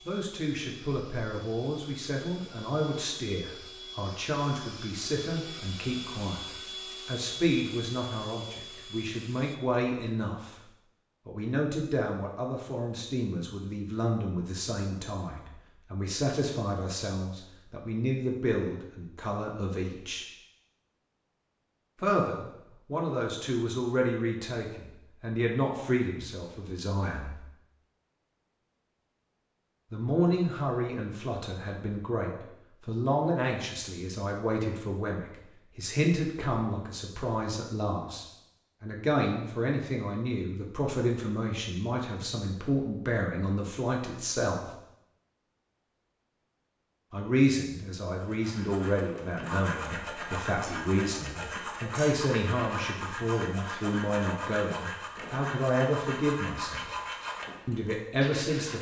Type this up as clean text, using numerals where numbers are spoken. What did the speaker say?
Those two should pull a pair of oars, we settled, and I would steer. Our charge would be sit 'em and keep quiet. As speed was not our object, we should make way enough, but we noted down what other foreign steamers would leave London with the same tide, and we satisfied ourselves that we knew the build and colour of each. Further, one of those two was already retaken, and he had not freed himself of his iron. The morning hurry and flutter had been great, for long and anxiously as I waited for Wemmick, his hint had come like a surprise at last, and again, for anything I knew, the proffered information might have some important bearing on the flight itself. I reasoned, as I have reasoned already without knowing it, if that be reasoning, in case any harm should befall him through my not going, how could I ever forgive myself? And if it ever since the